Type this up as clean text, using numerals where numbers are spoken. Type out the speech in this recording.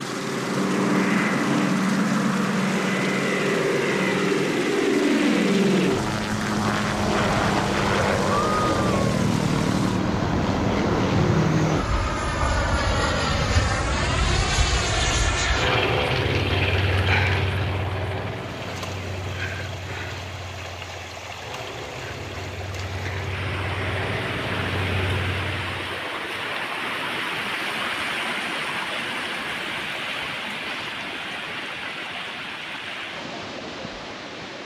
(no speech)